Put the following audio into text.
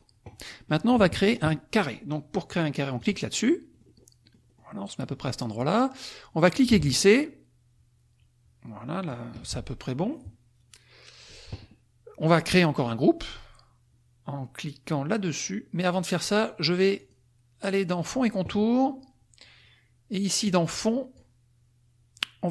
Maintenant, on va créer un carré. Donc, pour créer un carré, on clique là-dessus. Voilà, on se met à peu près à cet endroit-là. On va cliquer glisser. Voilà, là, c'est à peu près bon. On va créer encore un groupe en cliquant là-dessus. Mais avant de faire ça, je vais aller dans fond et contour. Et ici, dans fond,